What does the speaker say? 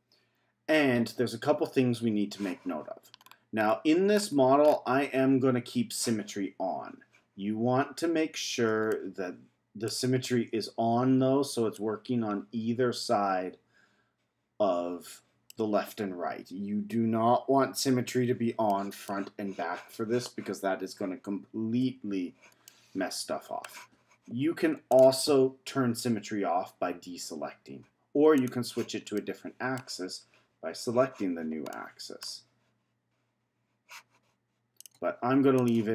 And there's a couple things we need to make note of. Now, in this model, I am going to keep symmetry on. You want to make sure that the symmetry is on, though, so it's working on either side of the left and right. You do not want symmetry to be on front and back for this, because that is going to completely mess stuff off. You can also turn symmetry off by deselecting, or you can switch it to a different axis by selecting the new axis. But I'm going to leave it